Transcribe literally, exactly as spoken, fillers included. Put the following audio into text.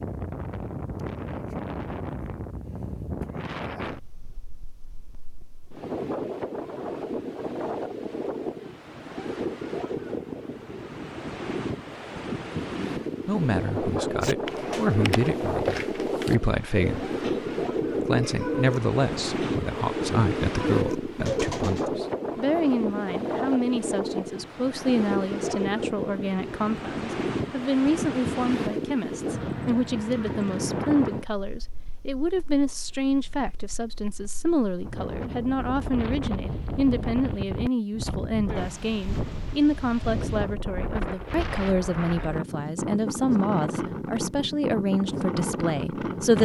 No matter who's got it, or who did it rather, replied Fagin, glancing nevertheless with a hawk's eye at the girl and the two bundles. Bearing in mind how many substances closely analogous to natural organic compounds have been recently formed by chemists, and which exhibit the most splendid colors, it would have been a strange fact if substances similarly colored had not often originated, independently of any useful end thus gained, in the complex laboratory of the bright colors of many butterflies and of some moths are specially arranged for display, so that